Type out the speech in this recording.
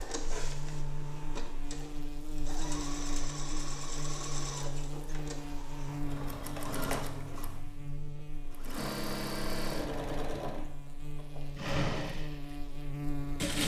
(no speech)